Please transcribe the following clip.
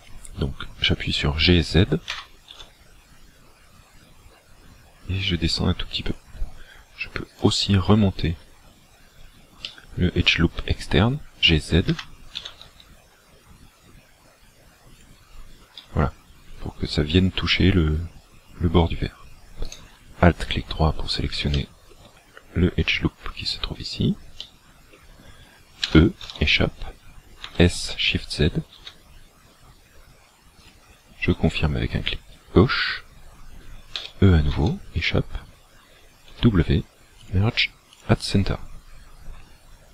Donc j'appuie sur G et Z. Et je descends un tout petit peu. Je peux aussi remonter le edge loop externe, GZ. Voilà, pour que ça vienne toucher le bord du verre. Alt, clic droit pour sélectionner le edge loop qui se trouve ici. E, échappe. S, Shift Z. Je confirme avec un clic gauche. E à nouveau, échappe. W, merge, at center.